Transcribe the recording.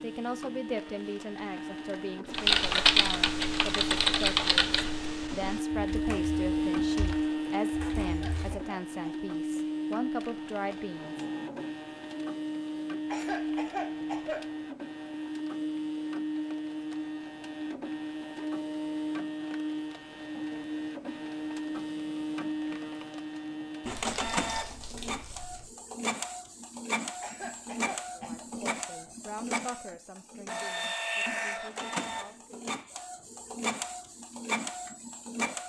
They can also be dipped in beaten eggs after being sprinkled with flour, but this is superfluous. Then spread the paste to a thin sheet, as thin as a 10-cent piece. 1 cup of dried beans. Brown with butter some string beans.